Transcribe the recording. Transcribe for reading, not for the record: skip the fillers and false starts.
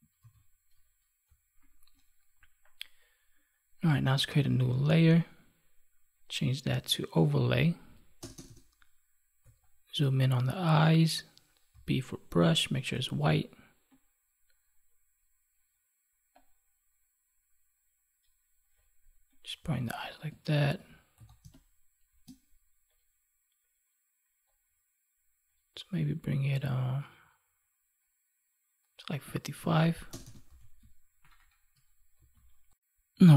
All right, now let's create a new layer. Change that to overlay. Zoom in on the eyes. B for brush, make sure it's white. Just brighten the eyes like that. So maybe bring it to like 55.